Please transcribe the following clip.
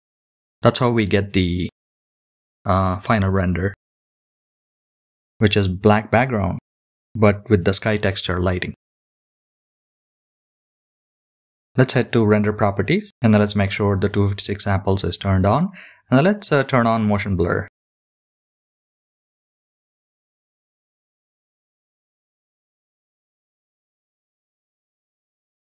That's how we get the final render, which is black background, but with the sky texture lighting. Let's head to render properties, and then let's make sure the 256 samples is turned on, and then let's turn on motion blur.